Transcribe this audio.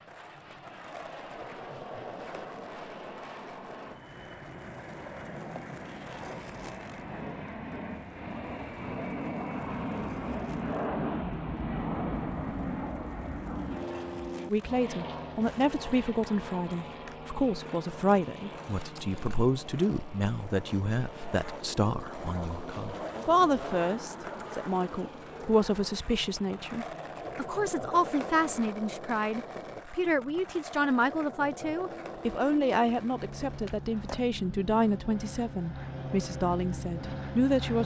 A week later, on that never-to-be-forgotten Friday. Of course it was a Friday. What do you propose to do now that you have that star on your car? Father first, said Michael, who was of a suspicious nature. Of course it's awfully fascinating, she cried. Peter, will you teach John and Michael to fly too? If only I had not accepted that invitation to dine at 27, Mrs. Darling said. Knew that she was